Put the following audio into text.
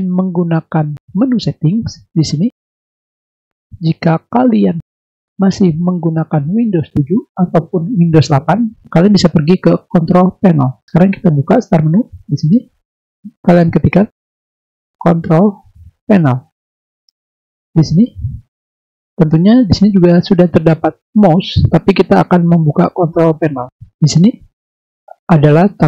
menggunakan menu settings di sini. Jika kalian masih menggunakan Windows 7 ataupun Windows 8, kalian bisa pergi ke Control Panel. Sekarang kita buka Start menu di sini. Kalian ketikkan Control Panel di sini. Tentunya di sini juga sudah terdapat mouse, tapi kita akan membuka Control Panel. Di sini adalah